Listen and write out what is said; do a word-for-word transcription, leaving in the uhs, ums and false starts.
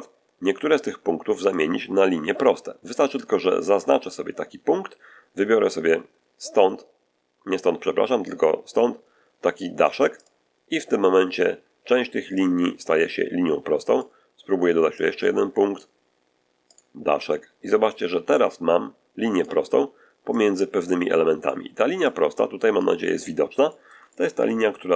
niektóre z tych punktów zamienić na linie proste. Wystarczy tylko, że zaznaczę sobie taki punkt, wybiorę sobie stąd, nie stąd, przepraszam, tylko stąd taki daszek i w tym momencie część tych linii staje się linią prostą. Spróbuję dodać tu jeszcze jeden punkt, daszek i zobaczcie, że teraz mam linię prostą pomiędzy pewnymi elementami. Ta linia prosta, tutaj mam nadzieję jest widoczna, to jest ta linia, która